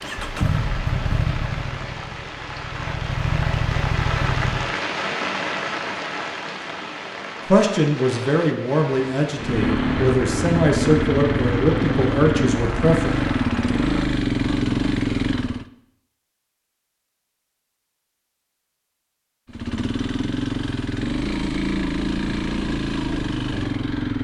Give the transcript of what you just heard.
Question was very warmly agitated whether semicircular or elliptical arches were preferable.